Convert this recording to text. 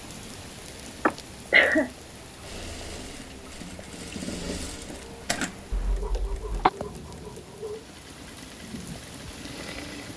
(no speech)